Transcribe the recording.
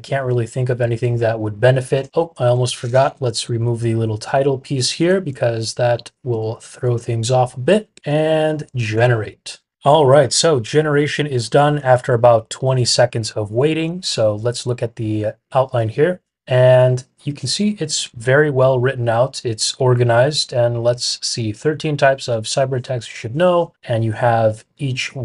Can't really think of anything that would benefit. Oh, I almost forgot. Let's remove the little title piece here because that will throw things off a bit. And generate. All right, so generation is done after about 20 seconds of waiting. So let's look at the outline here. And you can see it's very well written out. It's organized. And let's see, 13 types of cyber attacks you should know. And you have each